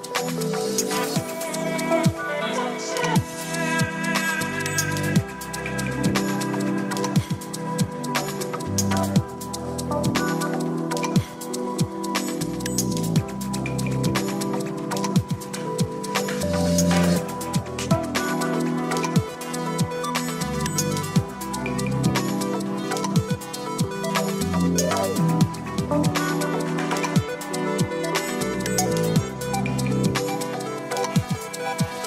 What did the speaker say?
(no speech)